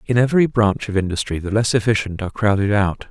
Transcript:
In every branch of industry, the less efficient are crowded out.